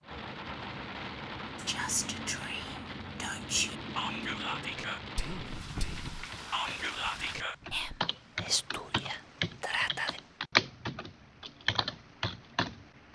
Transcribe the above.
Just a dream, don't you? Angulatica. Angulatica. Estudia. Trata de...